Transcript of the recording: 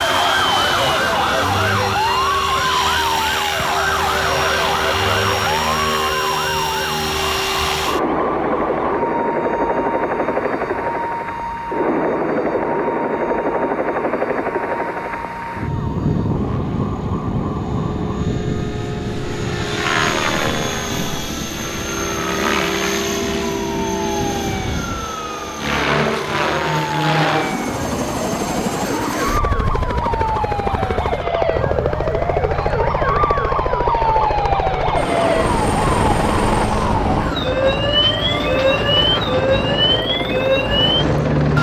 (no speech)